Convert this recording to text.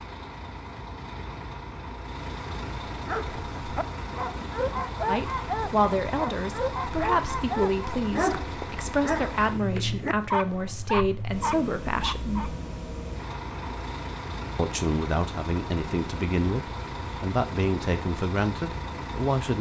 while their elders, perhaps equally pleased, expressed their admiration after a more staid and sober fashion. Fortune without having anything to begin with, and that being taken for granted, why should